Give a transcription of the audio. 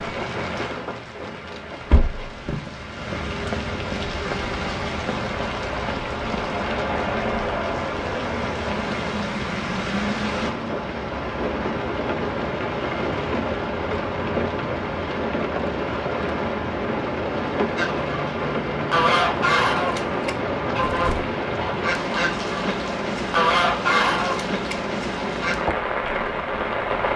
(no speech)